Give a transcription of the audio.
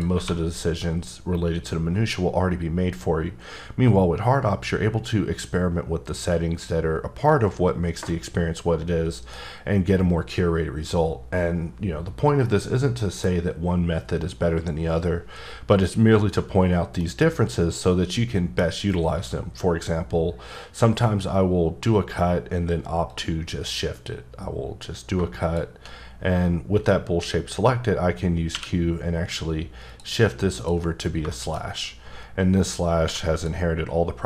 Most of the decisions related to the minutia will already be made for you. Meanwhile, with hard ops, you're able to experiment with the settings that are a part of what makes the experience what it is and get a more curated result. And the point of this isn't to say that one method is better than the other, but it's merely to point out these differences so that you can best utilize them. For example, sometimes I will do a cut and then opt to just shift it. I will just do a cut, and with that bowl shape selected, I can use Q and actually shift this over to be a slash. And this slash has inherited all the